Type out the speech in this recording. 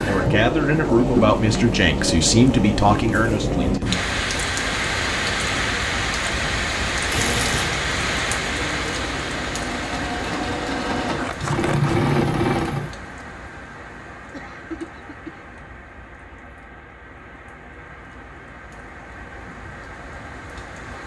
They were gathered in a group about Mr. Jenks, who seemed to be talking earnestly to him.